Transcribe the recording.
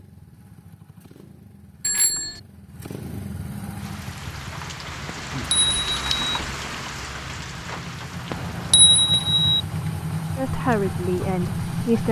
Hurriedly, and Mr.